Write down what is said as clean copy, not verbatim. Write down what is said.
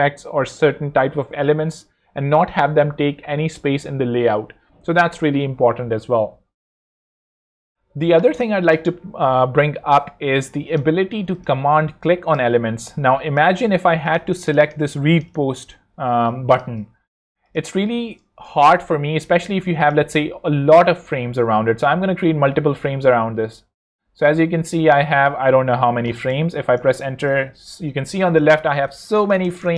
effects or certain type of elements and not have them take any space in the layout. So that's really important as well. The other thing I'd like to bring up is the ability to command click on elements. Now imagine if I had to select this read post button. It's really hard for me, especially if you have, let's say, a lot of frames around it. So I'm going to create multiple frames around this. So as you can see, I have, I don't know how many frames. If I press enter, you can see on the left, I have so many frames